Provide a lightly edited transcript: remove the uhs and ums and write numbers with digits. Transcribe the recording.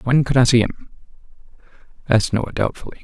When could I see him? asked Noah doubtfully.